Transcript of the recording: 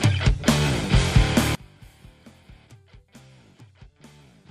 (no speech)